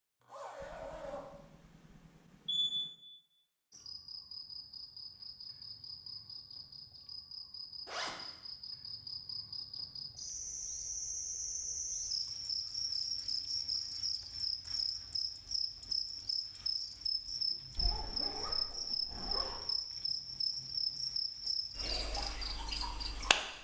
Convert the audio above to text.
(no speech)